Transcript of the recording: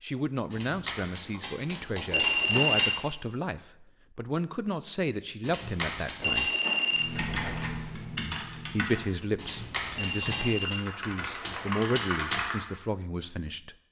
She would not renounce Ramesses for any treasure, nor at the cost of life, but one could not say that she loved him at that time. He bit his lips and disappeared among the trees the more readily since the flogging was finished.